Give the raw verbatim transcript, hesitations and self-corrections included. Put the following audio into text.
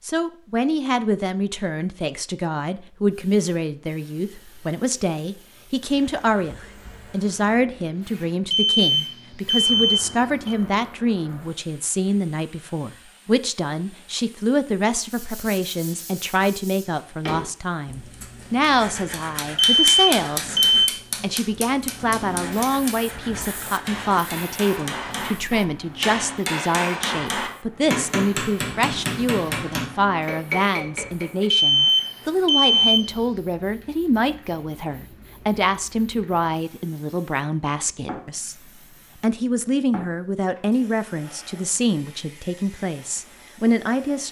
So when he had with them returned, thanks to God, who had commiserated their youth, when it was day, he came to Arioch, and desired him to bring him to the king, because he would discover to him that dream which he had seen the night before. Which done, she flew at the rest of her preparations, and tried to make up for lost time. Now, says I, for the sails. And she began to flap out a long white piece of cotton cloth on the table, to trim into just the desired shape. But this only proved fresh fuel for the fire of Van's indignation. The little white hen told the river that he might go with her, and asked him to ride in the little brown basket. And he was leaving her without any reference to the scene which had taken place, when an idea